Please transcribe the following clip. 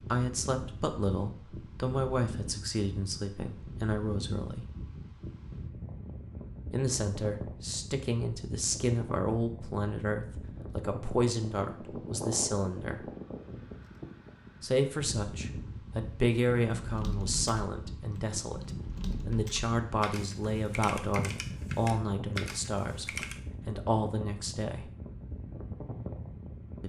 I had slept but little, though my wife had succeeded in sleeping, and I rose early. In the center, sticking into the skin of our old planet Earth like a poisoned dart, was this cylinder. Save for such, that big area of common was silent and desolate, and the charred bodies lay about on it all night under the stars, and all the next day.